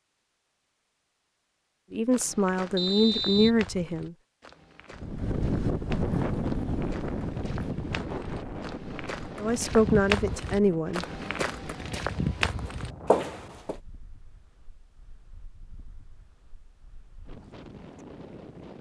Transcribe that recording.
Even smiled and leaned nearer to him. Though I spoke not of it to anyone.